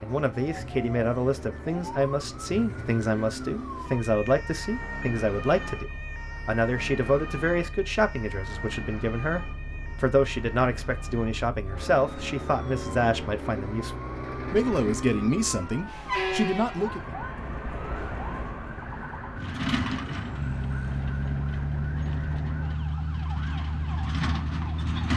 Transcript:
One of these, Katie made out a list of things I must see, things I must do, things I would like to see, things I would like to do. Another she devoted to various good shopping addresses which had been given her. For though she did not expect to do any shopping herself, she thought Mrs. Ashe might find them useful. Bigelow is getting me something. She did not look at them.